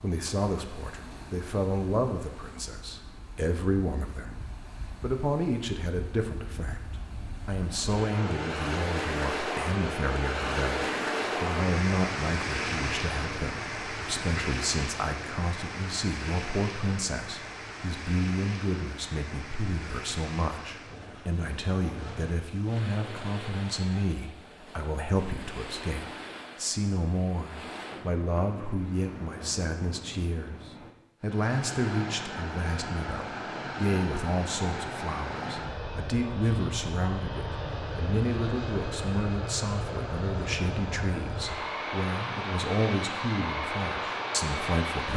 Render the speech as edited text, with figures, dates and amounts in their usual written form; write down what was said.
When they saw this portrait, they fell in love with the princess, every one of them. But upon each it had a different effect. I am so angry with the old dwarf and the fairy of the valley, that I am not likely to wish to help them, especially since I constantly see your poor princess, whose beauty and goodness make me pity her so much. And I tell you that if you will have confidence in me, I will help you to escape. See no more, my love, who yet my sadness cheers. At last they reached a vast meadow, yea, with all sorts of flowers. A deep river surrounded it, and many little brooks murmured softly under the shady trees, where it was always cool and fresh. Some frightful